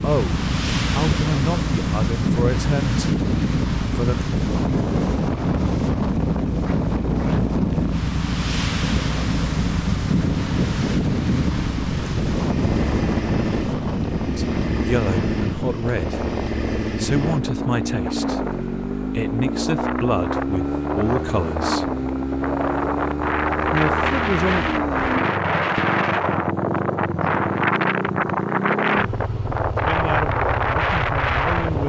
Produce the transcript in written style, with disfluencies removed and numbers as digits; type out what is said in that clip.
Oh, how can I not be hugging for eternity? For the... Yellow and hot red, so wanteth my taste. It mixeth blood with all the colours. My foot was on...